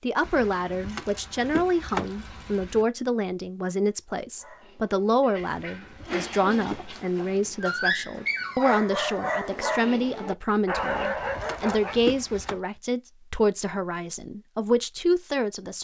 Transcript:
The upper ladder, which generally hung from the door to the landing, was in its place, but the lower ladder was drawn up and raised to the threshold. They were on the shore at the extremity of the promontory, and their gaze was directed towards the horizon, of which 2/3 of the